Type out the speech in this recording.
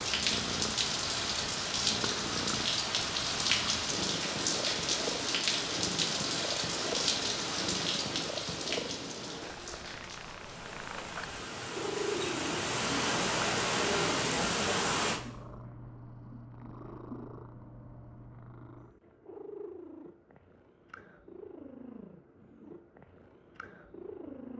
(no speech)